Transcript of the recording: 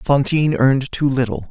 Fantine earned too little.